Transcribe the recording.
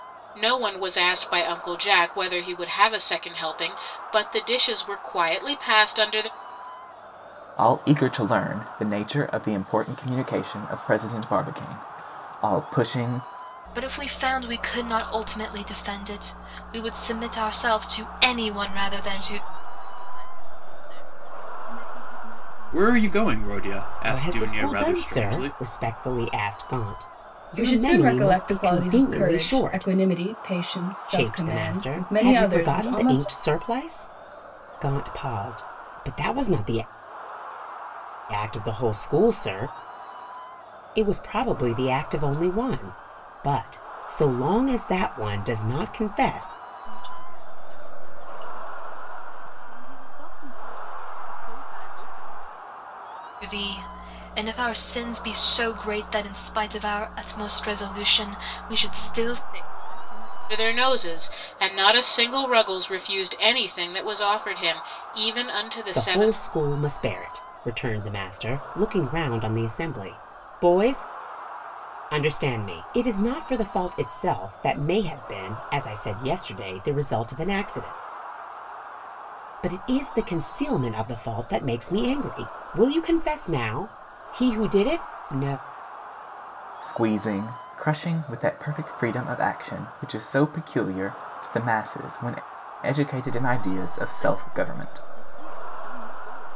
No one was asked by Uncle Jack whether he would have a second helping, but the dishes were quietly passed under the... All eager to learn the nature of the important communication of President Barbicane. All pushing... But if we found we could not ultimately defend it, we would submit ourselves to anyone rather than to... Where are you going, Rhodia? Asked Dunia rather strangely. Respectfully asked Gaunt. You should soon recollect the qualities of courage, equanimity, patience, self-command, and many others. Have you forgotten the inked surplice? Gaunt paused. But that was not the act of the whole school, sir. It was probably the act of only one. But, so long as that one does not confess... And if our sins be so great that in spite of our utmost resolution, we should still fix under their noses, and not a single Ruggles refused anything that was offered him, even unto the seventh... The whole school must bear it, returned the master, looking round on the assembly. Boys, understand me. It is not for the fault itself that may have been, as I said yesterday, the result of an accident. But it is the concealment of the fault that makes me angry. Will you confess now? He who did it? No. Squeezing, crushing with that perfect freedom of action which is so peculiar to the masses when educated in ideas of self-government.